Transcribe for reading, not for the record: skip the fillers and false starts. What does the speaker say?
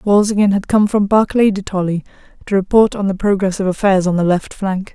Walsingham had come from Barclay de Tolly to report on the progress of affairs on the left flank.